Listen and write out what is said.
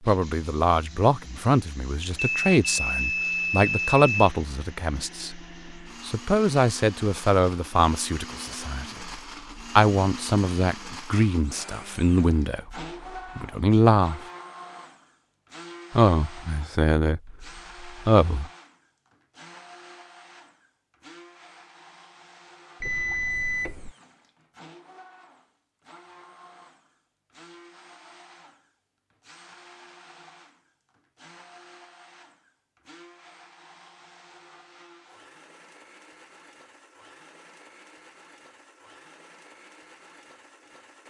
Probably the large block in front of me was just a trade sign, like the coloured bottles at a chemist's. Suppose I said to a fellow of the Pharmaceutical Society, "I want some of that green stuff in the window." He would only laugh. "Oh," I said, "oh."